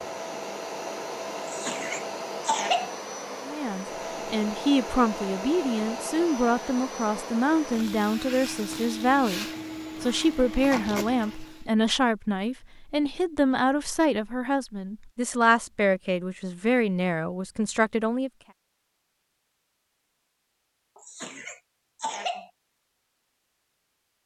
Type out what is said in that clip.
And he, promptly obedient, soon brought them across the mountain down to their sister's valley. So she prepared her lamp and a sharp knife, and hid them out of sight of her husband. This last barricade, which was very narrow, was constructed only of cats.